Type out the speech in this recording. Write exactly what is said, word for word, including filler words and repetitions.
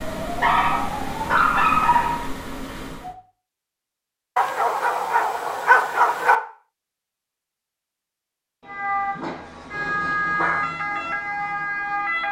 (no speech)